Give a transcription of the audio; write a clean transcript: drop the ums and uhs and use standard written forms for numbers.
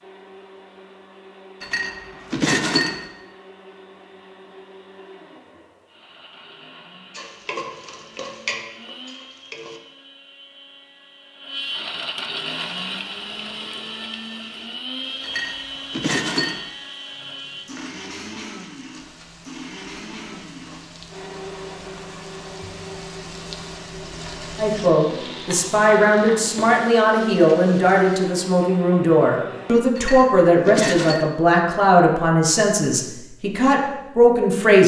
I quote, "The spy rounded smartly on a heel and darted to the smoking room door. Through the torpor that rested like a black cloud upon his senses, he caught broken phrases